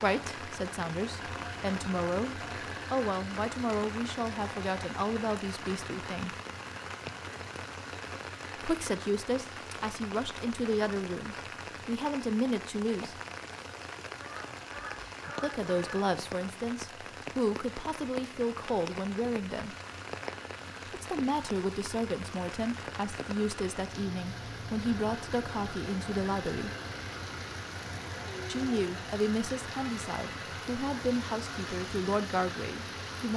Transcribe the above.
Right, said Saunders. And tomorrow? Oh well, by tomorrow we shall have forgotten all about these beastly things. Quick, said Eustace, as he rushed into the other room. We haven't a minute to lose. Look at those gloves, for instance. Who could possibly feel cold when wearing them? What's the matter with the servants, Morton? Asked Eustace that evening, when he brought the coffee into the library. She knew of a Mrs. Handyside, who had been housekeeper to Lord Gargrave,